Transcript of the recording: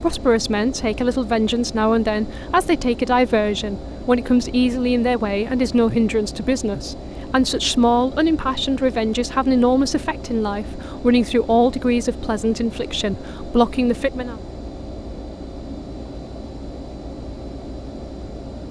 Prosperous men take a little vengeance now and then, as they take a diversion, when it comes easily in their way and is no hindrance to business. And such small, unimpassioned revenges have an enormous effect in life, running through all degrees of pleasant infliction, blocking the fitment out.